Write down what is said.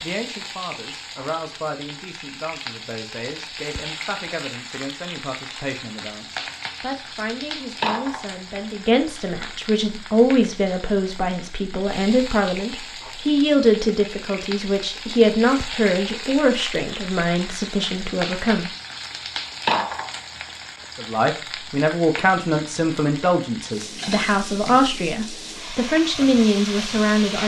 The ancient fathers, aroused by the indecent dances of those days, gave emphatic evidence against any participation in the dance. But finding his only son bent against a match which had always been opposed by his people and his parliament, he yielded to difficulties which he had not courage or strength of mind sufficient to overcome. Of life, we never will countenance sinful indulgences. The House of Austria. The French dominions were surrounded